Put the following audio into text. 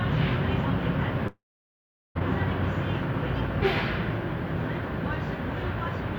(no speech)